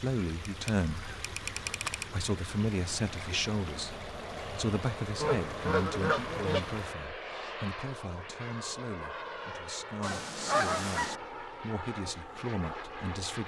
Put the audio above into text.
Slowly he turned. I saw the familiar set of his shoulders, saw the back of his head come into an equal profile, and the profile turned slowly into a scarlet, sealed mask, more hideously claw-marked and disfigured.